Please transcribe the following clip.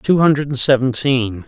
217.